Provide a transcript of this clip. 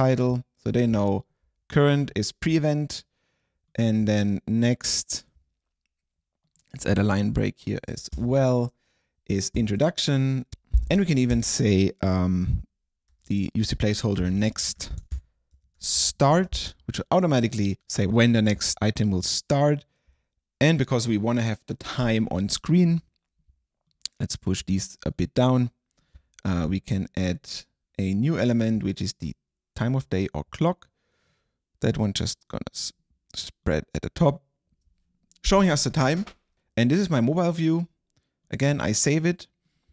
title, so they know current is pre-event, and then next, let's add a line break here as well, is introduction, and we can even say use the placeholder next start, which will automatically say when the next item will start. And because we want to have the time on screen, let's push these a bit down. We can add a new element, which is the time of day or clock. That one just gonna spread at the top, showing us the time. And this is my mobile view. Again, I save it.